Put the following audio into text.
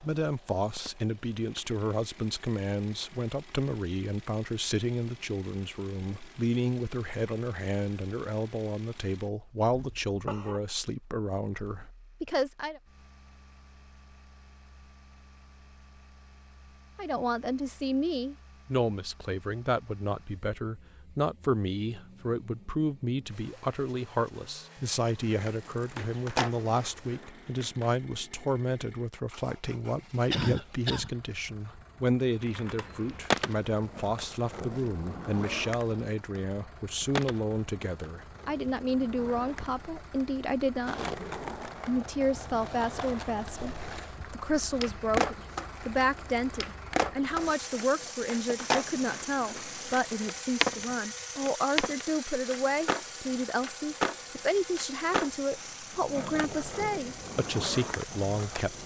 Madame Voss, in obedience to her husband's commands, went up to Marie and found her sitting in the children's room, leaning with her head on her hand and her elbow on the table, while the children were asleep around her. Because I don't want them to see me. No, Miss Clavering, that would not be better. Not for me, for it would prove me to be utterly heartless. This idea had occurred to him within the last week, and his mind was tormented with reflecting what might yet be his condition. When they had eaten their fruit, Madame Voss left the room, and Michel and Adrien were soon alone together. I did not mean to do wrong, Papa. Indeed, I did not. And the tears fell faster and faster. The crystal was broken, the back dented, and how much the works were injured I could not tell, but it had ceased to run. Oh, Arthur, do put it away, pleaded Elsie. If anything should happen to it, what will Grandpa say? Such a secret long kept